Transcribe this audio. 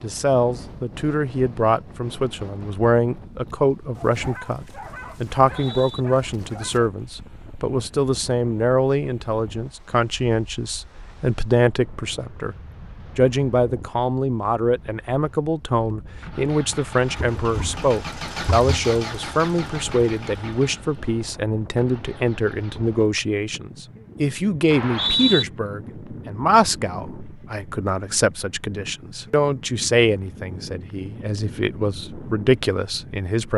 Dessalles, the tutor he had brought from Switzerland, was wearing a coat of Russian cut and talking broken Russian to the servants, but was still the same narrowly intelligent, conscientious, and pedantic preceptor, judging by the calmly moderate and amicable tone in which the French emperor spoke. Balashov was firmly persuaded that he wished for peace and intended to enter into negotiations. "If you gave me Petersburg and Moscow, I could not accept such conditions." "Don't you say anything," said he, as if it was ridiculous in his presence.